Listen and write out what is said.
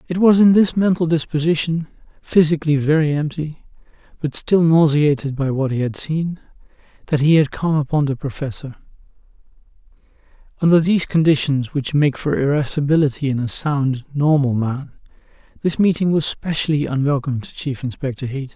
It was in this mental disposition, physically very empty, but still nauseated by what he had seen, that he had come upon the professor. Under these conditions, which make for irascibility in a sound, normal man, this meeting was specially unwelcome to Chief Inspector Heat.